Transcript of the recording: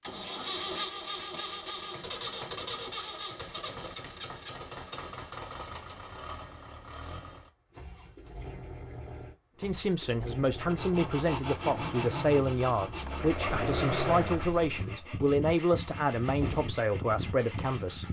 Martin Simpson has most handsomely presented the Fox with a sail and yards, which, after some slight alterations, will enable us to add a main topsail to our spread of canvas.